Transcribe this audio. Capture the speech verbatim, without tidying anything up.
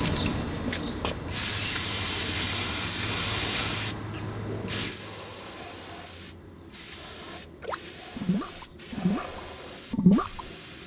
(no speech)